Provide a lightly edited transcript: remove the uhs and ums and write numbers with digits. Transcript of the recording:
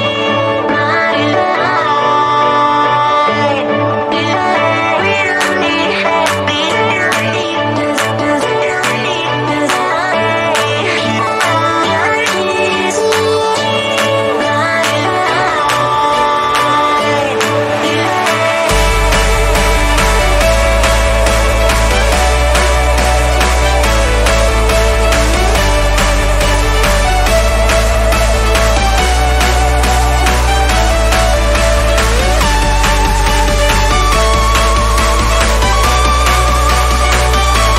(no speech)